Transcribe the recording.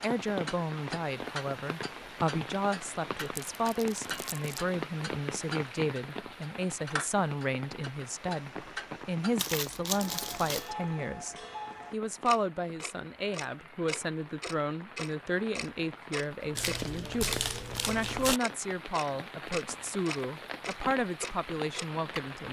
Ere Jeroboam died, however, Abijah slept with his fathers, and they buried him in the city of David, and Asa his son reigned in his stead. In his days the land was quiet 10 years. He was followed by his son Ahab, who ascended the throne in the 38th year of Asa king of Judah. When Ashur-natsir-pal approached Suru, a part of its population welcomed him,